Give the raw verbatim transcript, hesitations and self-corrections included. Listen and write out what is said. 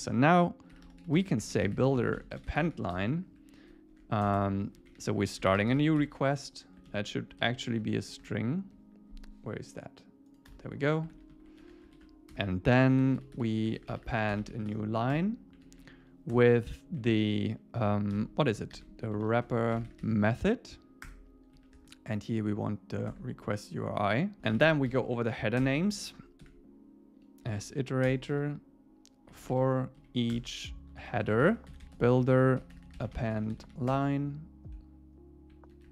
So now we can say builder append line. Um, so we're starting a new request. That should actually be a string. Where is that? There we go. And then we append a new line with the, um, what is it? The wrapper method. And here we want the request U R I. And then we go over the header names as iterator for each header. Builder append line.